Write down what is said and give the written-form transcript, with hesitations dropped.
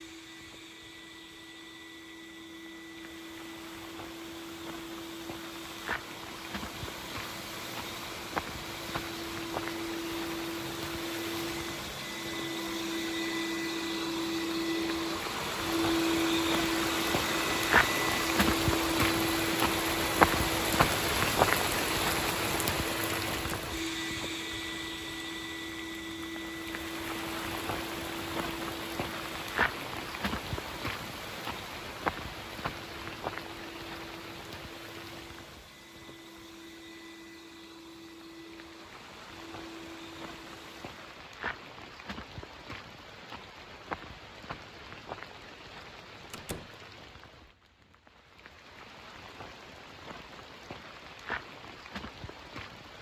(no speech)